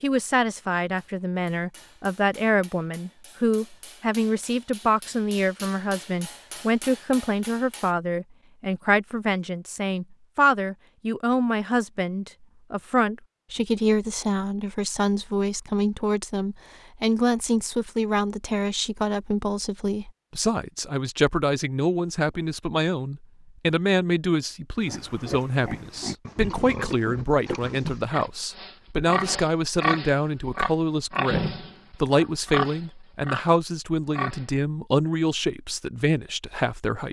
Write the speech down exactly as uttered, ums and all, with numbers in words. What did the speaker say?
He was satisfied after the manner of that Arab woman, who, having received a box on the ear from her husband, went to complain to her father, and cried for vengeance, saying, "Father, you owe my husband affront." She could hear the sound of her son's voice coming towards them, and glancing swiftly round the terrace, she got up impulsively. "Besides, I was jeopardizing no one's happiness but my own, and a man may do as he pleases with his own happiness. It had been quite clear and bright when I entered the house, but now the sky was settling down into a colorless gray, the light was failing, and the houses dwindling into dim, unreal shapes that vanished at half their height.